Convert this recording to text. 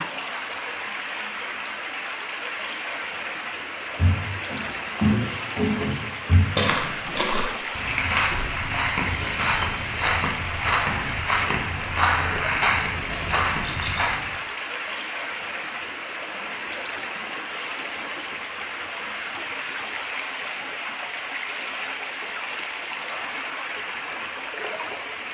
(no speech)